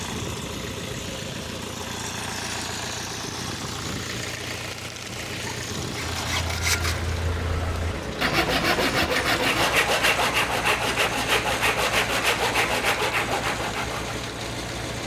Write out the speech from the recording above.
(no speech)